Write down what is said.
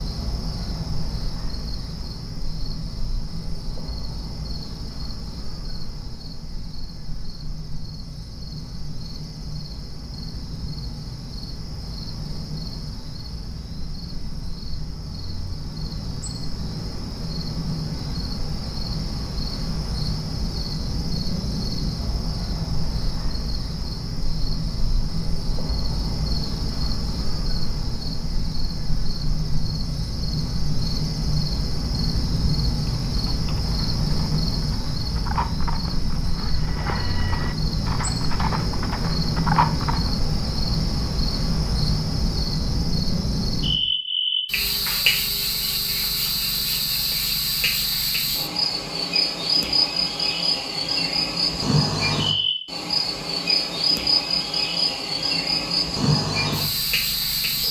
(no speech)